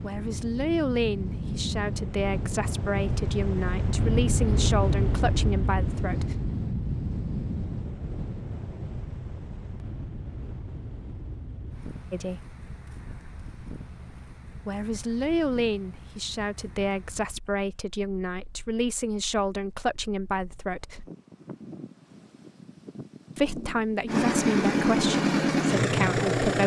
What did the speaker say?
"Where is Leoline?" he shouted the exasperated young knight, releasing his shoulder and clutching him by the throat. "Where is Leoline?" he shouted the exasperated young knight, releasing his shoulder and clutching him by the throat. "Fifth time that you've asked me that question," said the Count with